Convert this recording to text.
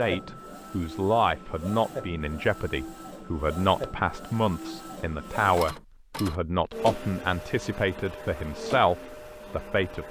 state, whose life had not been in jeopardy, who had not passed months in the Tower, who had not often anticipated for himself the fate of